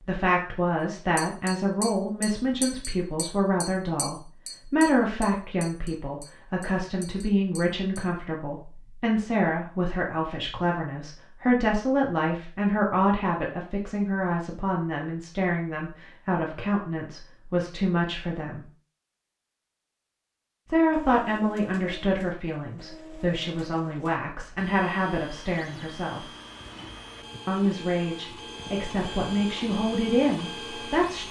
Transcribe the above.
The fact was that, as a rule, Miss Minchin's pupils were rather dull, matter-of-fact young people, accustomed to being rich and comfortable, and Sarah, with her elfish cleverness, her desolate life, and her odd habit of fixing her eyes upon them and staring them out of countenance, was too much for them. Sarah thought Emily understood her feelings, though she was only wax, and had a habit of staring herself. Tongue is rage, except what makes you hold it in. That's